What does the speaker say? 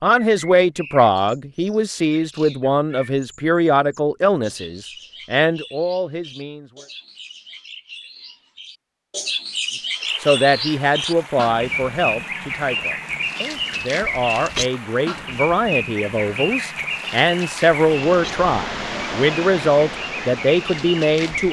On his way to Prague, he was seized with one of his periodical illnesses, and all his means were so that he had to apply for help to Tycho. There are a great variety of ovals, and several were tried, with the result that they could be made to